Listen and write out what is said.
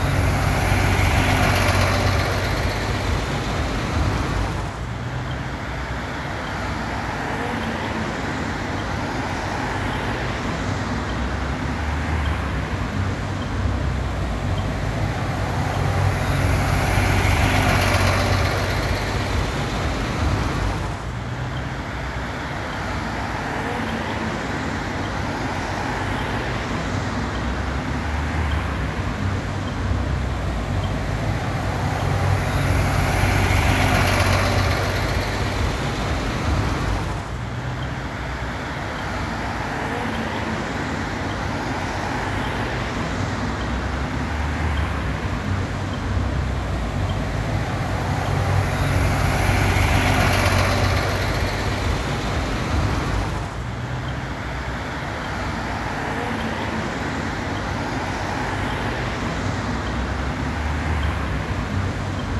(no speech)